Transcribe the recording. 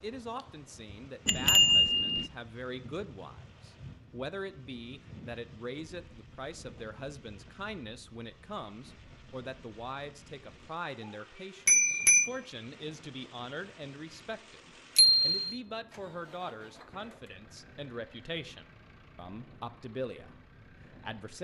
It is often seen that bad husbands have very good wives, whether it be that it raiseth the price of their husband's kindness when it comes, or that the wives take a pride in their patience. Fortune is to be honored and respected, and it be but for her daughter's confidence and reputation. From Optabilia. Adversarial